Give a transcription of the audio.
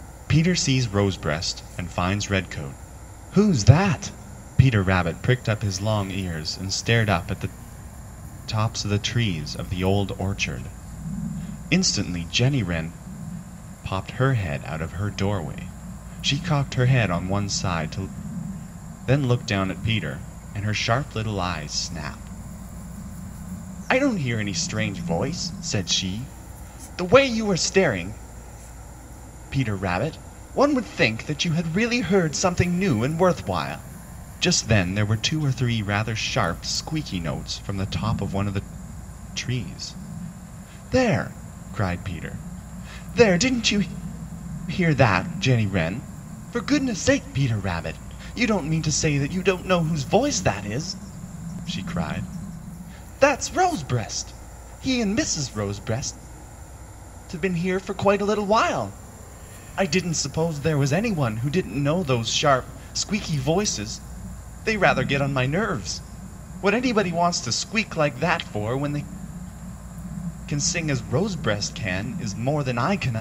Peter sees Rosebreast and finds Redcoat. "Who's that?" Peter Rabbit pricked up his long ears and stared up at the tops of the trees of the old orchard. Instantly Jenny Wren popped her head out of her doorway. She cocked her head on one side then looked down at Peter, and her sharp little eyes snapped. "I don't hear any strange voice," said she. "The way you were staring, Peter Rabbit, one would think that you had really heard something new and worthwhile." Just then there were 2 or 3 rather sharp, squeaky notes from the top of one of the trees. "There!" cried Peter. "There, didn't you hear that, Jenny Wren? For goodness sake, Peter Rabbit, you don't mean to say that you don't know whose voice that is?" she cried. "That's Rosebreast. He and Mrs. Rosebreast have been here for quite a little while. I didn't suppose there was anyone who didn't know those sharp, squeaky voices. They rather get on my nerves. What anybody wants to squeak like that for when they can sing as Rosebreast can is more than I can